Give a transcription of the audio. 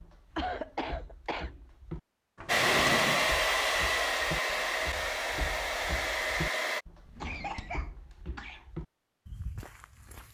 (no speech)